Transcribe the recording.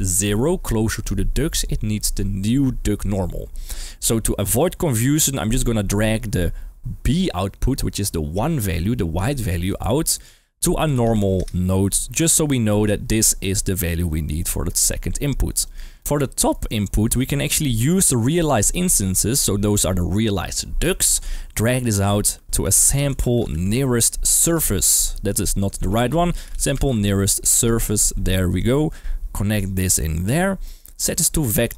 0 closer to the ducts, it needs the new duct normal. So to avoid confusion, I'm just gonna drag the B output, which is the 1 value, the white value, out to a normal node, just so we know that this is the value we need for the second input. For the top input, we can actually use the realized instances, so those are the realized ducts, drag this out to a sample nearest surface. That is not the right one, sample nearest surface, there we go. Connect this in there, set this to vect